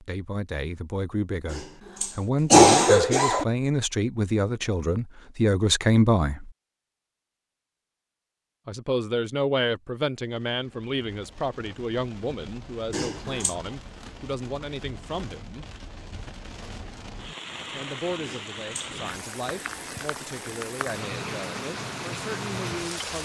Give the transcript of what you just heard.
Day by day, the boy grew bigger, and one day, as he was playing in the street with the other children, the ogress came by. I suppose there's no way of preventing a man from leaving his property to a young woman who has no claim on him, who doesn't want anything from him. On the borders of the lake, signs of life, more particularly, I may as well admit, are certain marine